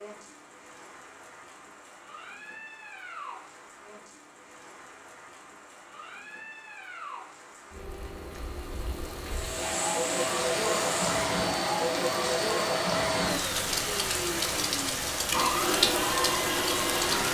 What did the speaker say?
(no speech)